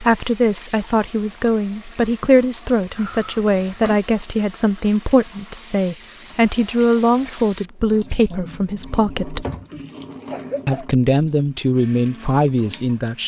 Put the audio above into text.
After this I thought he was going, but he cleared his throat in such a way that I guessed he had something important to say, and he drew a long folded blue paper from his pocket. "I've condemned them to remain 5 years in that